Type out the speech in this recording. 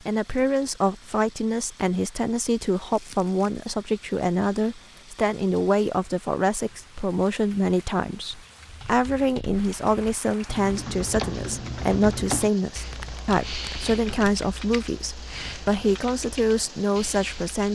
An appearance of flightiness and his tendency to hop from one subject to another stand in the way of the thoracic's promotion many times. Everything in his organism tends to suddenness and not to sameness, type certain kinds of movies, but he constitutes no such percentage